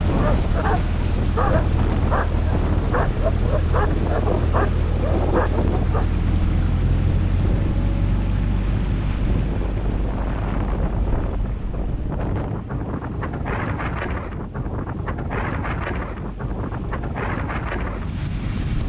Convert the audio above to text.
(no speech)